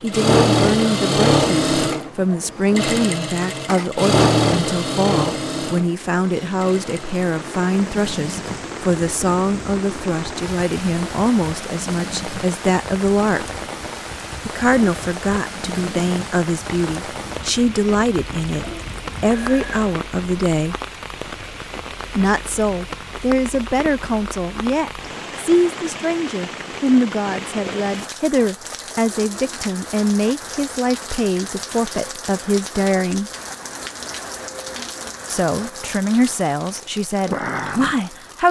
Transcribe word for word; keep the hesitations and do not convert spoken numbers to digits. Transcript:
He delayed burning the branches from the spring pruning back of the orchard until fall, when he found it housed a pair of fine thrushes, for the song of the thrush delighted him almost as much as that of the lark. The cardinal forgot to be vain of his beauty. She delighted in it every hour of the day. Not so. There is a better counsel yet. Seize the stranger whom the gods have led hither as a victim, and make his life pay the forfeit of his daring. So, trimming her sails, she said, "Why,